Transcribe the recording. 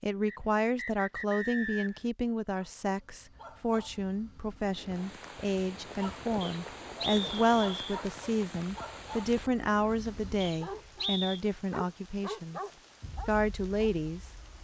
It requires that our clothing be in keeping with our sex, fortune, profession, age, and form, as well as with the season, the different hours of the day, and our different occupations. With regard to ladies